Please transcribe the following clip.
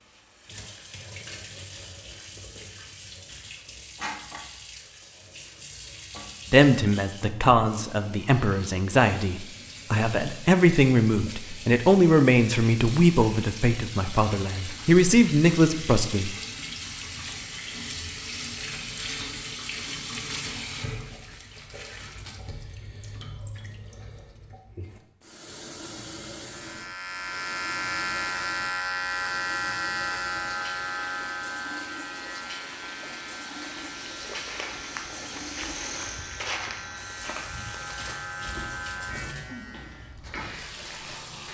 Damned him as the cause of the Emperor's anxiety. I have had everything removed, and it only remains for me to weep over the fate of my fatherland. He received Nicholas brusquely.